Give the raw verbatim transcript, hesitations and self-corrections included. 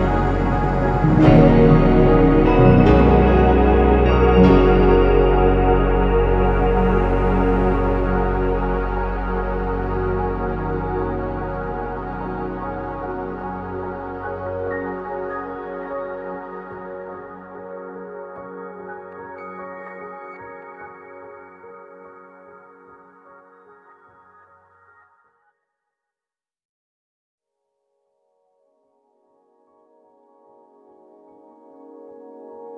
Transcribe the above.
(no speech)